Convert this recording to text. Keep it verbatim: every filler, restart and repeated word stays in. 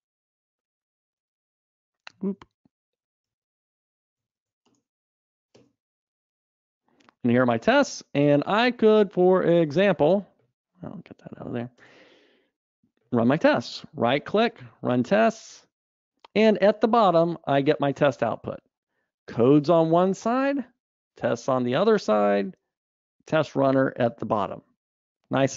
Whoop. And here are my tests, and I could, for example, I'll get that out of there, run my tests. Right click, run tests, and at the bottom, I get my test output. Codes on one side, tests on the other side, test runner at the bottom. Nice.